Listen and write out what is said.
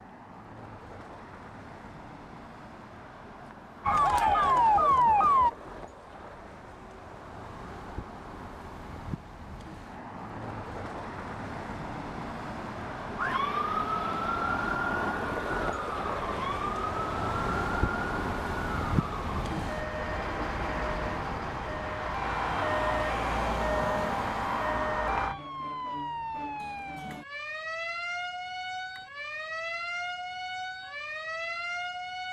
(no speech)